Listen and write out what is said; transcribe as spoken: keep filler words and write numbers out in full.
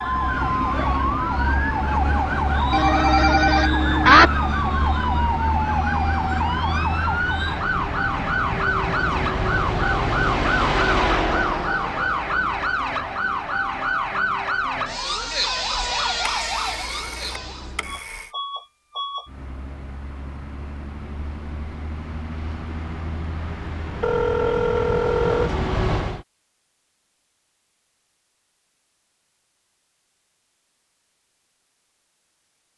(no speech)